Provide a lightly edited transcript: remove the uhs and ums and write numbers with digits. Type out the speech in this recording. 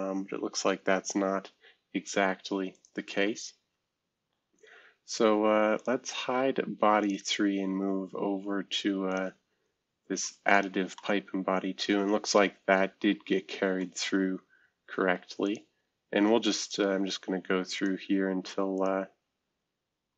but it looks like that's not exactly the case. So let's hide body 3 and move over to this additive pipe in body 2, and looks like that did get carried through correctly. And we'll just I'm just going to go through here until